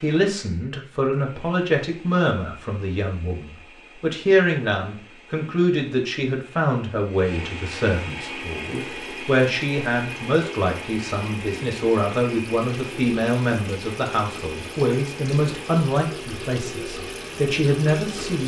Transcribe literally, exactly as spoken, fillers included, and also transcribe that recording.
He listened for an apologetic murmur from the young woman, but hearing none, concluded that she had found her way to the servants' hall, where she had most likely some business or other with one of the female members of the household. Always in the most unlikely places, yet she had never seen